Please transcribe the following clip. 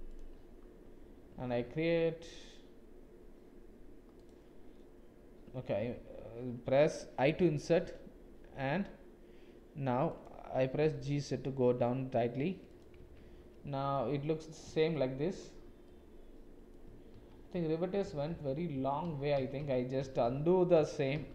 and I create, okay, press I to insert, and now I press G set to go down tightly. Now it looks the same like this. I think Riveters went very long way. I think I just undo the same